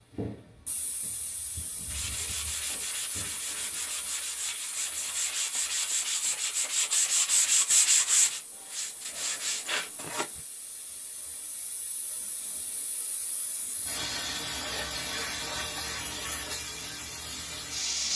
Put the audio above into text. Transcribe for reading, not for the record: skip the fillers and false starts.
(no speech)